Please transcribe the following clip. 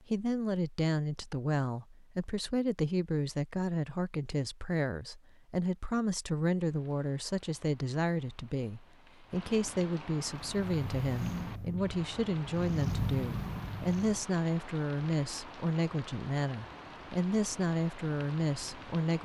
He then let it down into the well, and persuaded the Hebrews that God had hearkened to his prayers, and had promised to render the water such as they desired it to be, in case they would be subservient to him in what he should enjoin them to do, and this not after a remiss or negligent manner.